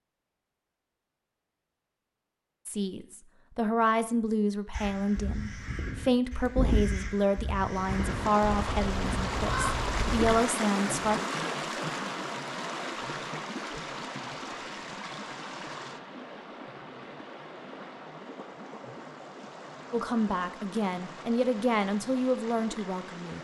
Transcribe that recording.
Seas. The horizon blues were pale and dim. Faint purple hazes blurred the outlines of far-off headlands and cliffs. The yellow sand sparkled. Will come back again and yet again until you have learned to welcome me.